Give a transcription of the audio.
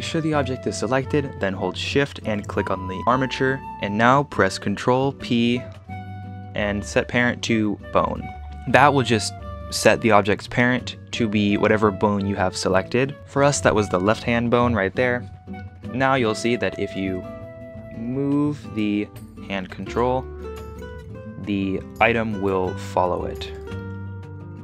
Make sure the object is selected, then hold Shift and click on the armature, and now press Ctrl P and set parent to bone. That will just set the object's parent to be whatever bone you have selected. For us, that was the left hand bone right there. Now you'll see that if you move the hand control, the item will follow it.